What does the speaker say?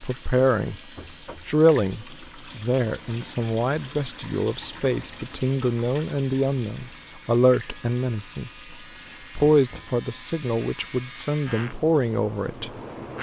preparing, drilling, there in some wide vestibule of space between the known and the unknown, alert and menacing, poised for the signal which would send them pouring over it.